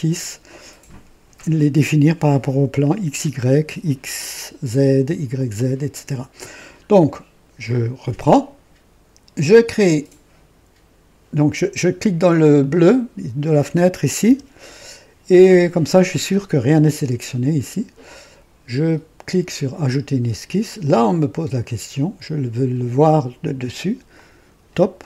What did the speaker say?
6, les définir par rapport au plan XY, XZ, YZ, etc. Donc, je reprends, je crée, donc je clique dans le bleu de la fenêtre ici, et comme ça je suis sûr que rien n'est sélectionné ici. Je clique sur ajouter une esquisse, là on me pose la question, je veux le voir de dessus, top,